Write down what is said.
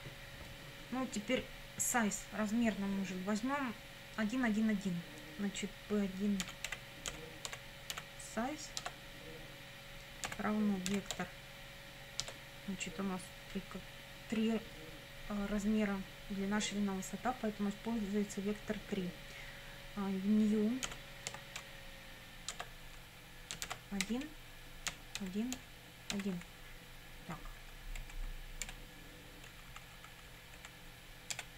Ну, теперь сайз, размер нам нужен. Возьмем 1,1,1. Значит, P1 сайз равно вектор. Значит, у нас три размера: длина, ширина, высота, поэтому используется вектор 3. New 1, 1, 1. Так.